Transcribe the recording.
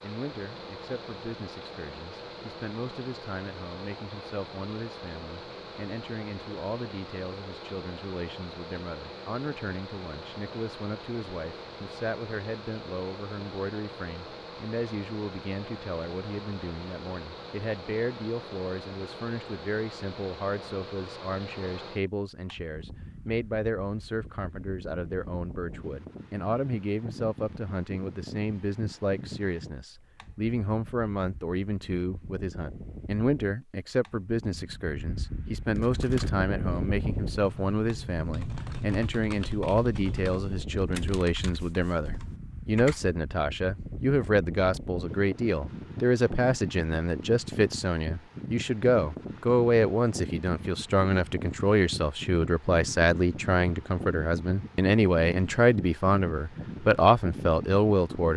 In winter, except for business excursions, he spent most of his time at home making himself one with his family and entering into all the details of his children's relations with their mother. On returning to lunch, Nicholas went up to his wife, who sat with her head bent low over her embroidery frame, and as usual began to tell her what he had been doing that morning. It had bare deal floors and was furnished with very simple hard sofas, armchairs, tables, and chairs, made by their own serf carpenters out of their own birch wood. In autumn he gave himself up to hunting with the same business-like seriousness, leaving home for a month or even 2 with his hunt. In winter, except for business excursions, he spent most of his time at home making himself one with his family and entering into all the details of his children's relations with their mother. "You know," said Natasha, "you have read the Gospels a great deal. There is a passage in them that just fits Sonia. You should go. Go away at once if you don't feel strong enough to control yourself," she would reply sadly, trying to comfort her husband in any way, and tried to be fond of her, but often felt ill will toward her.